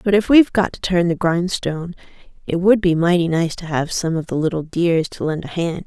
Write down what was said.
But if we've got to turn the grindstone, it would be mighty nice to have some of the little dears to lend a hand.